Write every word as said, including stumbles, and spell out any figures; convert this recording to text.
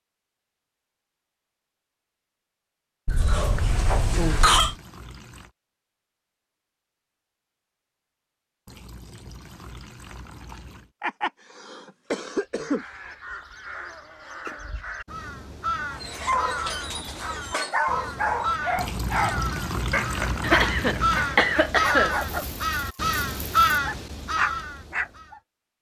(no speech)